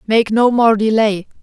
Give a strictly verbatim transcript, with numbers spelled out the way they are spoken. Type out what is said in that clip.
Make no more delay.